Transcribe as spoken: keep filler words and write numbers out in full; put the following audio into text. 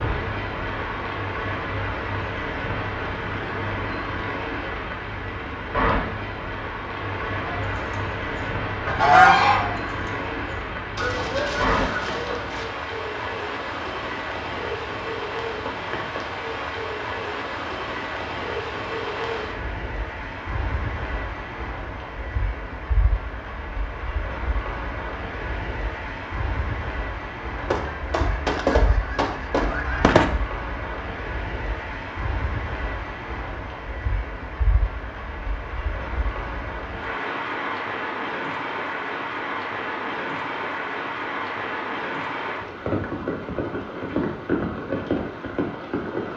(no speech)